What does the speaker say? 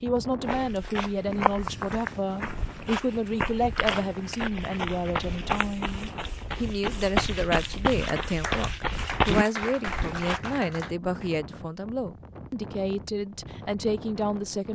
He was not a man of whom we had any knowledge whatever. We could not recollect ever having seen him anywhere at any time. He knew that I should arrive today at 10 o'clock. He was waiting for me at 9 at the Barrière de Fontainebleau. Indicated, and taking down the second